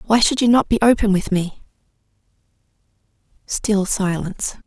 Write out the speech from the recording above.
Why should you not be open with me?" Still silence.